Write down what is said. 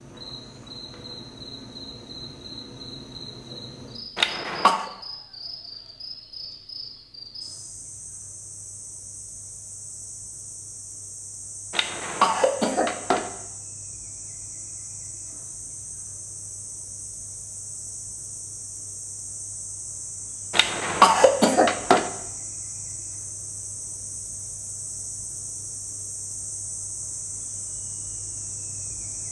(no speech)